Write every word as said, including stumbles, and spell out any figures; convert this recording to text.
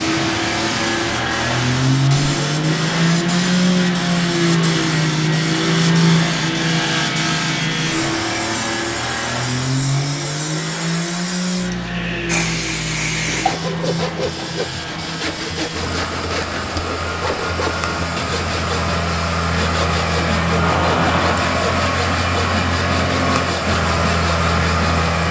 (no speech)